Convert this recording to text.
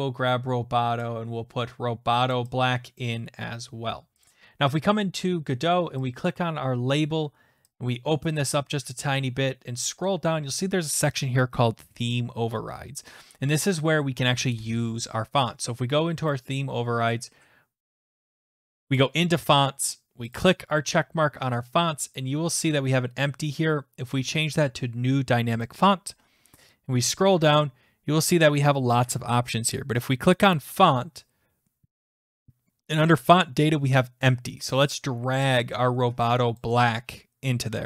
We'll grab Roboto, and we'll put Roboto Black in as well. Now, if we come into Godot and we click on our label, and we open this up just a tiny bit and scroll down, you'll see there's a section here called Theme Overrides. And this is where we can actually use our fonts. So if we go into our Theme Overrides, we go into Fonts, we click our check mark on our fonts, and you will see that we have an empty here. If we change that to New Dynamic Font, and we scroll down, you will see that we have lots of options here. But if we click on Font, and under Font Data, we have Empty. So let's drag our Roboto Black into there.